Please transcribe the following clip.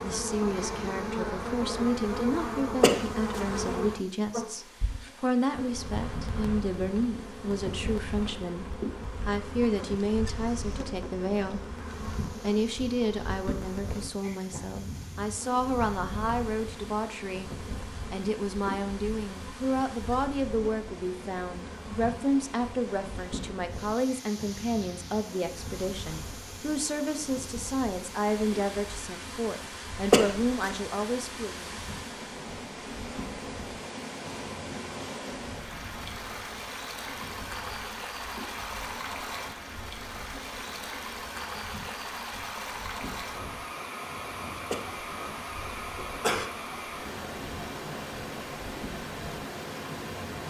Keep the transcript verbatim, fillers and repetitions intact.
The serious character of the first meeting did not prevent the utterance of witty jests, for in that respect M. de Bernis was a true Frenchman. I fear that you may entice her to take the veil, and if she did, I would never console myself. I saw her on the high road to debauchery, and it was my own doing. Throughout the body of the work will be found reference after reference to my colleagues and companions of the expedition, whose services to science I have endeavored to set forth, and for whom I shall always feel grateful.